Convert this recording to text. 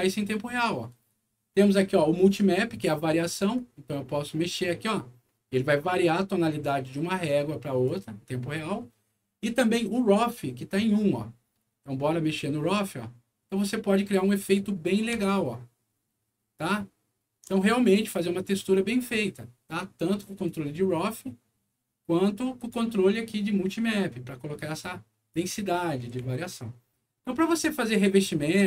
isso em tempo real, ó. Temos aqui, ó, o multimap, que é a variação. Então, eu posso mexer aqui, ó. Ele vai variar a tonalidade de uma régua para outra, em tempo real. E também o ROF, que está em 1, ó. Então, bora mexer no ROF, ó. Então, você pode criar um efeito bem legal, ó. Tá? Então, realmente, fazer uma textura bem feita, tá? Tanto com o controle de ROF, quanto com o controle aqui de multimap, para colocar essa densidade de variação. Então, para você fazer revestimento,